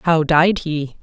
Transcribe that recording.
How died he?